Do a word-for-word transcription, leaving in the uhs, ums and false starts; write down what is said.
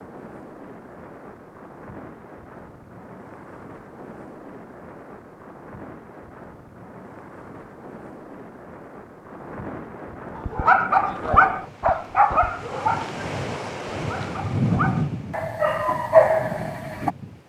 (no speech)